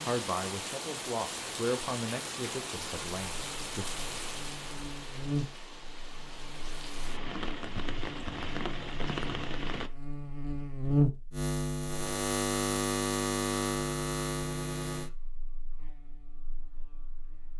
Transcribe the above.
Hard by were several blocks, whereupon the next resistance had landed.